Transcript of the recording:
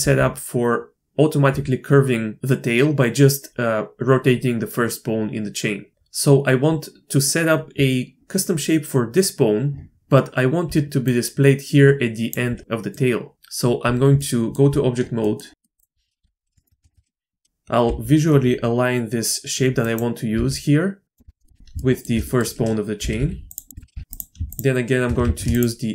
set up for automatically curving the tail by just rotating the first bone in the chain. So I want to set up a custom shape for this bone, but I want it to be displayed here at the end of the tail. So I'm going to go to object mode. I'll visually align this shape that I want to use here with the first bone of the chain. Then again, I'm going to use the